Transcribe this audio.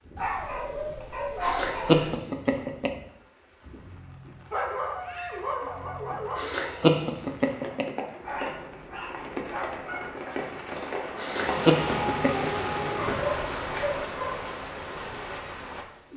(no speech)